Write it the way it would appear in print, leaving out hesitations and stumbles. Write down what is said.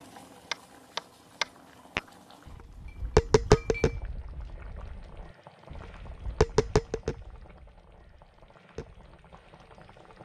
(no speech)